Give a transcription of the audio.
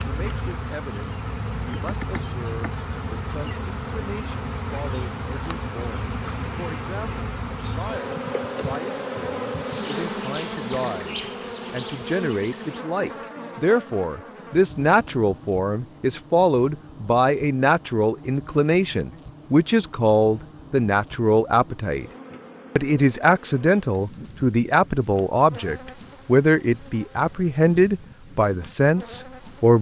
To make this evident, we must observe that some inclination follows every form. For example, fire, by its form, is inclined to rise, and to generate its light. Therefore, this natural form is followed by a natural inclination, which is called the natural appetite. But it is accidental to the appetible object, whether it be apprehended by the sense or